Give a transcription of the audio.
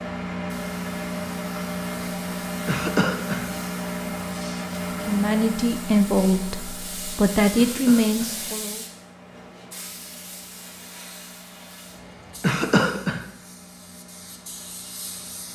Humanity evolved, but that it remains